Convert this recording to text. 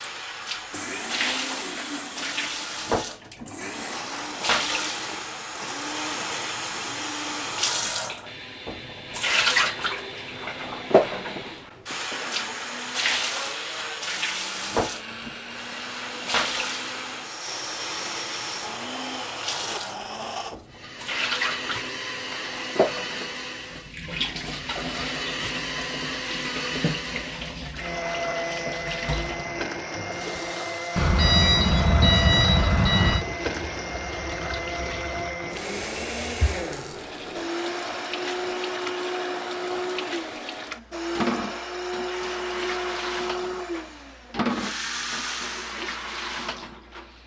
(no speech)